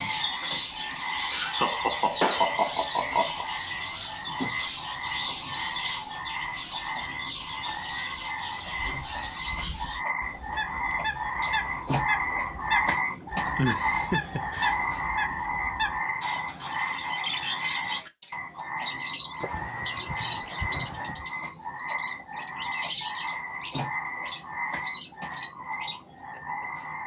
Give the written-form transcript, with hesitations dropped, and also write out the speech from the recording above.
(no speech)